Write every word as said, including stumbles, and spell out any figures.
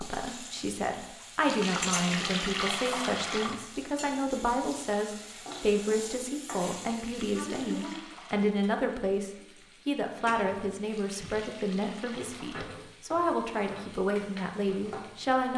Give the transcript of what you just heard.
She said, I do not mind when people say such things, because I know the Bible says, favor is deceitful, and beauty is vain. And in another place, he that flattereth his neighbor spreadeth the net for his feet. So I will try to keep away from that lady. Shall I not?